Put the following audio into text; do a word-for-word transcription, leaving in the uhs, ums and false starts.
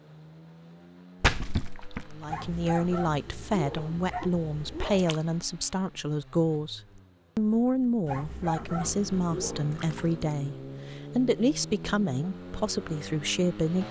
Like in the early light, fed on wet lawns, pale and unsubstantial as gauze. More and more like Missus Marston every day, and at least becoming, possibly through sheer